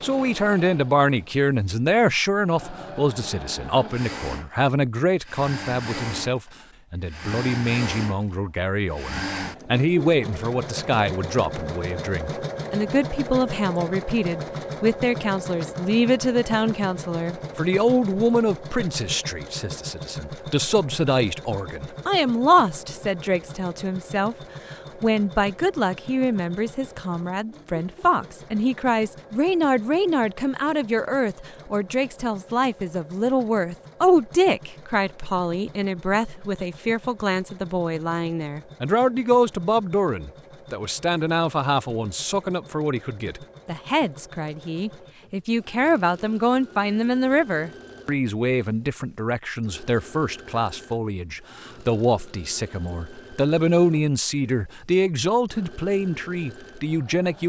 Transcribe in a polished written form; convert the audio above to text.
So we turned into Barney Kiernan's, and there, sure enough, was the citizen, up in the corner, having a great confab with himself and that bloody mangy mongrel Gary Owen. And he waiting for what the sky would drop in the way of drink. And the good people of Hamel repeated, with their councillors, leave it to the town councillor. For the old woman of Princess Street, says the citizen, the subsidised organ. I am lost, said Drakestail to himself, when by good luck he remembers his comrade friend Fox, and he cries, Reynard, Reynard, come out of your earth, or Drakestail's life is of little worth. Oh, Dick, cried Polly in a breath with a fearful glance at the boy lying there. And round he goes to Bob Doran, that was standing out for half of one, sucking up for what he could get. The heads, cried he. If you care about them, go and find them in the river. Trees wave in different directions, their first-class foliage, the wafty sycamore, the Lebanonian cedar, the exalted plane tree, the eugenic